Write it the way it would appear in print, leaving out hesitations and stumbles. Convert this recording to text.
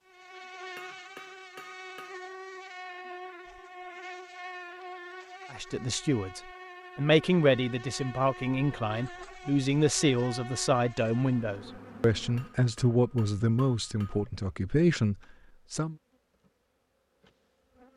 At the stewards, and making ready the disembarking incline, losing the seals of the side dome windows. Question as to what was the most important occupation, some